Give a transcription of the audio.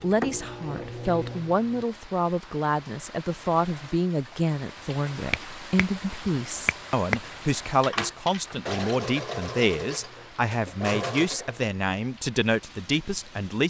Letty's heart felt one little throb of gladness at the thought of being again at Thornwick, and in peace. Owen, whose colour is constantly more deep than theirs, I have made use of their name to denote the deepest and least